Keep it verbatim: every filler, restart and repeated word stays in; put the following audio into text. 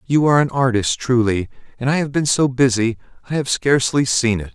You are an artist truly, and I have been so busy, I have scarcely seen it.